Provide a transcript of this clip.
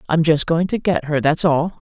I'm just going to get her, that's all.